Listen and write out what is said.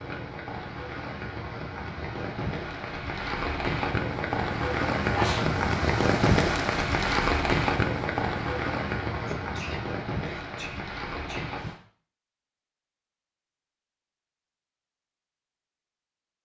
(no speech)